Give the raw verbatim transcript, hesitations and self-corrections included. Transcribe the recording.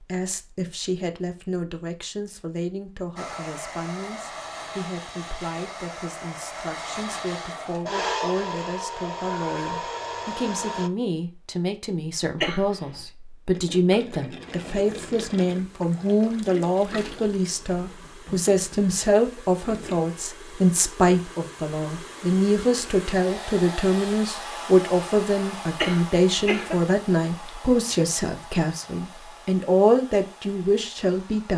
asked if she had left no directions relating to her correspondence, he had replied that his instructions were to forward all letters to her lawyer. He came seeking me to make to me certain proposals. But did you make them? The faithless man from whom the law had released her possessed himself of her thoughts in spite of the law. The nearest hotel to the terminus would offer them accommodation for that night. Pose yourself, Catherine, and all that you wish shall be done.